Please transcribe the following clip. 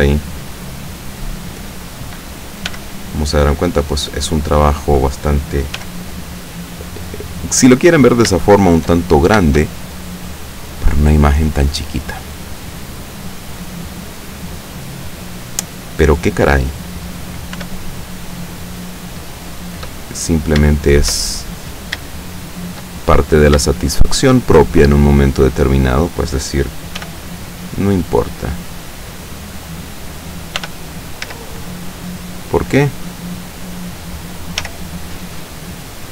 ahí. Como se darán cuenta, pues es un trabajo bastante, si lo quieren ver de esa forma, un tanto grande para una imagen tan chiquita. Pero qué caray, simplemente es parte de la satisfacción propia en un momento determinado, pues decir, no importa. ¿Por qué?